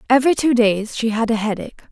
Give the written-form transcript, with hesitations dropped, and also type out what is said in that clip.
Every 2 days, she had a headache.